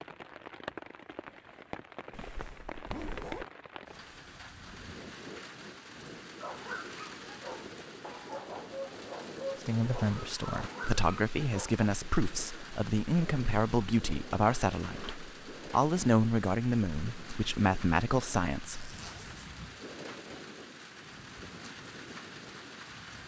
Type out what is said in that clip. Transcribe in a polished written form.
of the thunderstorm, photography has given us proofs of the incomparable beauty of our satellite. All is known regarding the moon, which mathematical science